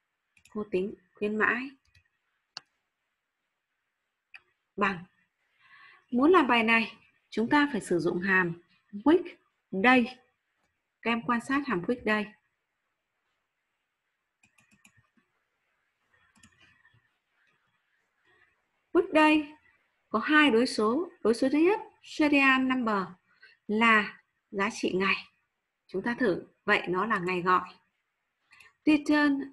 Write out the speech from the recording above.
vô tính khuyến mãi bằng. Muốn làm bài này, chúng ta phải sử dụng hàm which đây. Các em quan sát hàm which đây. Which đây có hai đối số. Đối số thứ nhất, serial number, là giá trị ngày. Chúng ta thử. Vậy nó là ngày gọi. Return